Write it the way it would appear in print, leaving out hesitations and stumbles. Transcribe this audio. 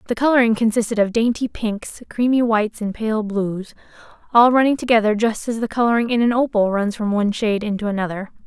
The coloring consisted of dainty pinks, creamy whites, and pale blues, all running together just as the coloring in an opal runs from one shade into another.